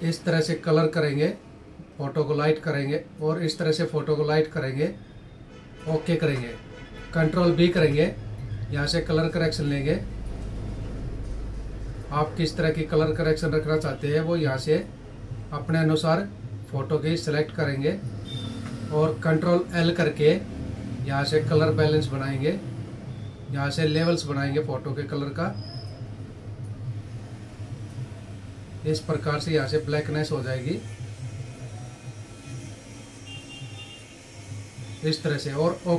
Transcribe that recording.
इस तरह से कलर करेंगे, फ़ोटो को लाइट करेंगे और इस तरह से फ़ोटो को लाइट करेंगे, ओके करेंगे, कंट्रोल B करेंगे, यहाँ से कलर करेक्शन लेंगे। आप किस तरह की कलर करेक्शन रखना चाहते हैं वो यहाँ से अपने अनुसार फ़ोटो की सिलेक्ट करेंगे और कंट्रोल L करके यहाँ से कलर बैलेंस बनाएंगे, यहाँ से लेवल्स बनाएंगे फ़ोटो के कलर का। इस प्रकार से यहाँ से ब्लैकनेस हो जाएगी इस तरह से। और